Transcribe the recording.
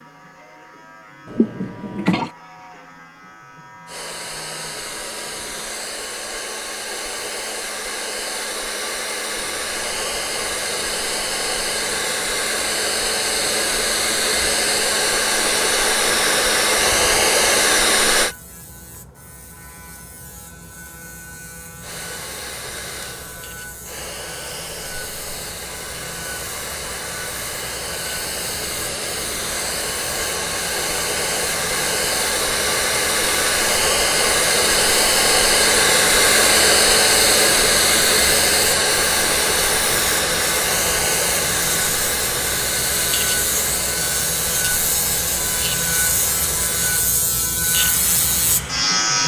(no speech)